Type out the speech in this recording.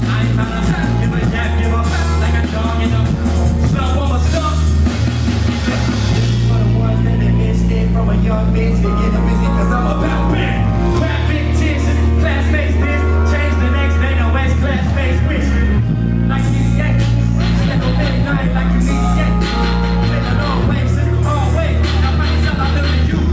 (no speech)